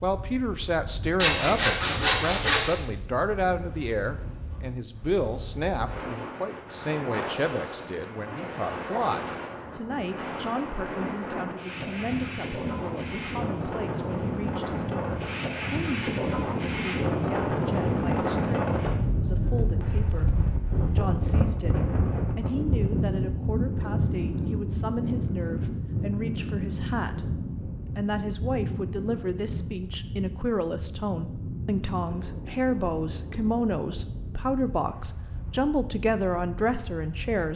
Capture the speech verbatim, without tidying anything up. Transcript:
While Peter sat staring up at him, the scratcher suddenly darted out into the air, and his bill snapped in quite the same way Chebek's did when he caught a fly. Tonight, John Perkins encountered a tremendous upheaval of the commonplace when he reached his door. Hanging conspicuously to the gas jet by a string was a folded paper. John seized it, and he knew that at a quarter past eight he would summon his nerve and reach for his hat, and that his wife would deliver this speech in a querulous tone. Tongs, hair bows, kimonos, powder box, jumbled together on dresser and chairs,